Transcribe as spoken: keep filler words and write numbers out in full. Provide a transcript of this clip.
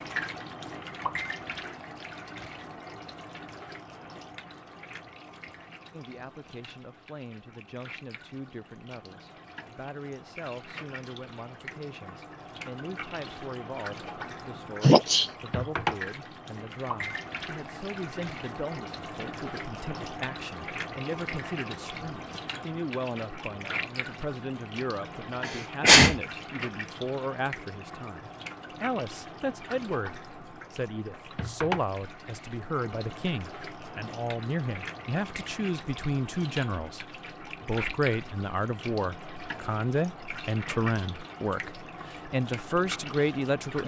The application of flame to the junction of two different metals, the battery itself soon underwent modifications, and new types were evolved: the storage, the double fluid, and the dry. He had so resented the dullness of coal through the contempt of action, and never considered its springs. He knew well enough by now that the President of Europe would not be happy in it either before or after his time. "Alice, that's Edward," said Edith, so loud as to be heard by the King and all near him. "You have to choose between two generals, both great in the art of war. Conde and Turenne work, and the first great electrical